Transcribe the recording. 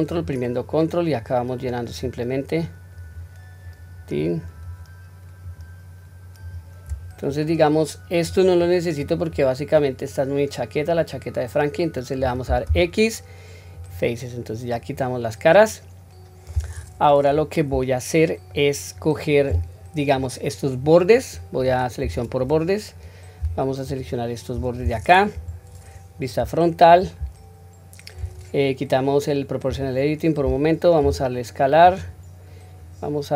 oprimiendo control y acá vamos llenando simplemente. Entonces digamos, esto no lo necesito porque básicamente esta es mi chaqueta, la chaqueta de Frankie. Entonces le vamos a dar X, Faces, entonces ya quitamos las caras. Ahora lo que voy a hacer es coger, digamos, estos bordes. Voy a selección por bordes. Vamos a seleccionar estos bordes de acá. Vista frontal. Quitamos el Proportional Editing por un momento. Vamos a darle escalar. Vamos a